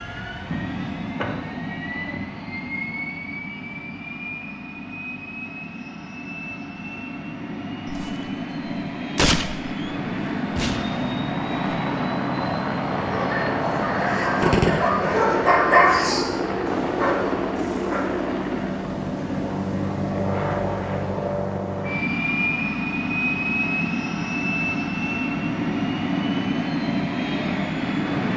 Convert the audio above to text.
(no speech)